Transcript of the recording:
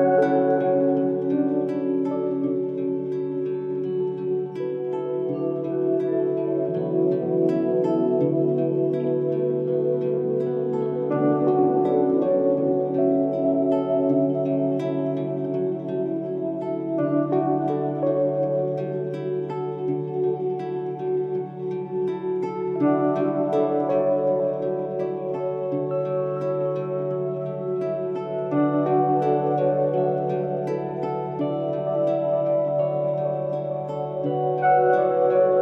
(no speech)